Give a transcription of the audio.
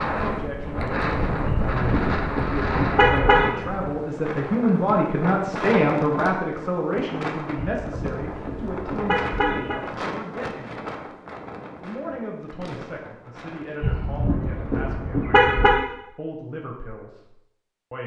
travel is that the human body could not stand the rapid acceleration which would be necessary to attain speed. The morning of the 22nd, the city editor called me and asked me if I could hold liver pills.